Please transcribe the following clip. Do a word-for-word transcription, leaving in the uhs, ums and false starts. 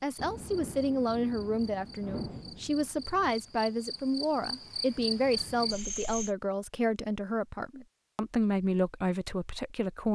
As Elsie was sitting alone in her room that afternoon, she was surprised by a visit from Laura, it being very seldom that the elder girls cared to enter her apartment. Something made me look over to a particular corner